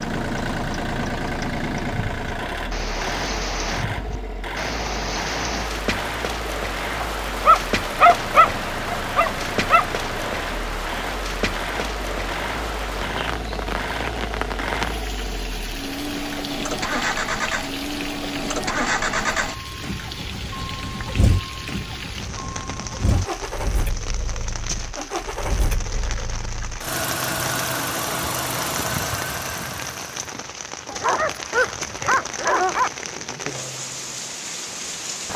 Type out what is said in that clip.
(no speech)